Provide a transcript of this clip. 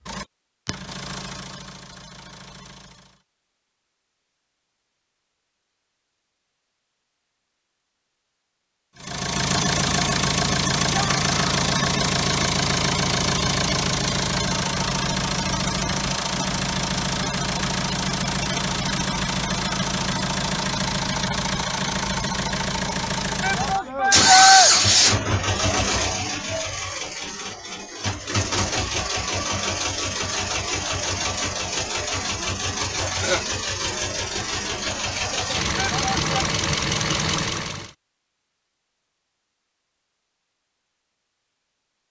(no speech)